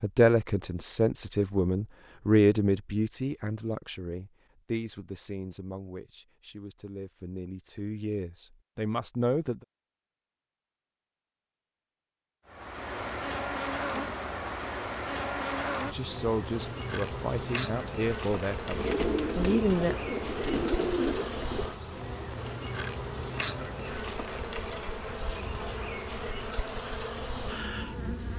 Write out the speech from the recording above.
a delicate and sensitive woman, reared amid beauty and luxury. These were the scenes among which she was to live for nearly 2 years. They must know that British soldiers were fighting out here for their country. Believing that